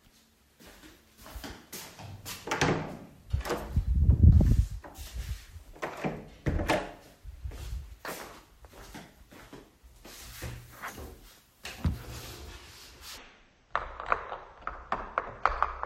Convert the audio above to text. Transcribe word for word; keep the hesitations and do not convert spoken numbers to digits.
(no speech)